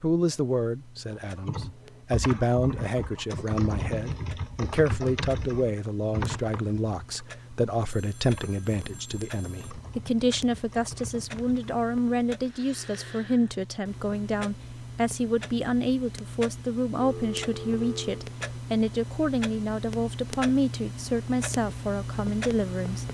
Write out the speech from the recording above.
"Fool is the word," said Adams, as he bound a handkerchief round my head and carefully tucked away the long straggling locks that offered a tempting advantage to the enemy. The condition of Augustus's wounded arm rendered it useless for him to attempt going down, as he would be unable to force the room open should he reach it, and it accordingly now devolved upon me to exert myself for our common deliverance.